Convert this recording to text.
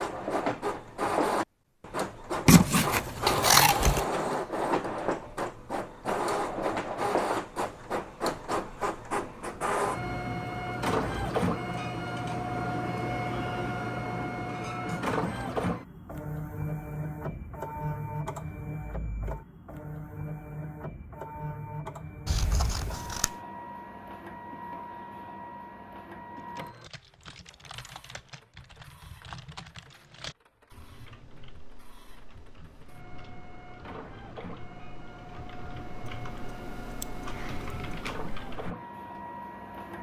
(no speech)